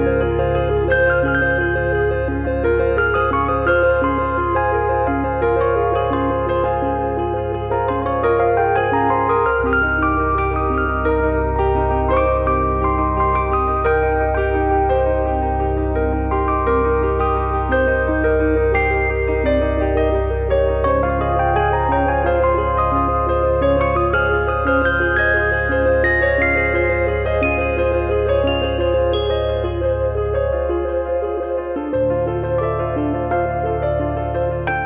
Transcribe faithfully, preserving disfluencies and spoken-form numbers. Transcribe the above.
(no speech)